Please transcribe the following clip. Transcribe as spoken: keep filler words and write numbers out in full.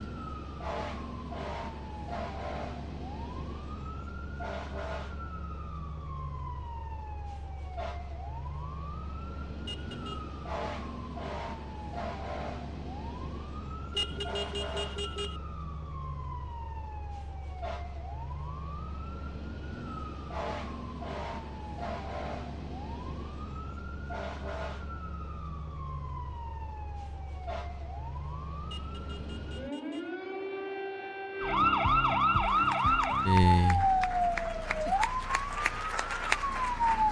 (no speech)